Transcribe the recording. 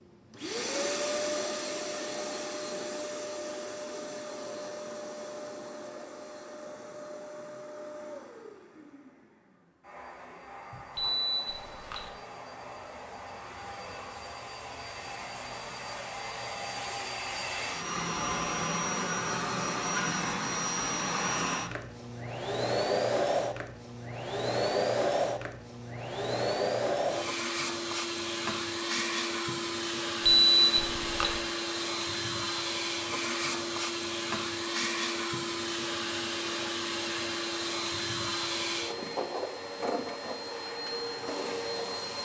(no speech)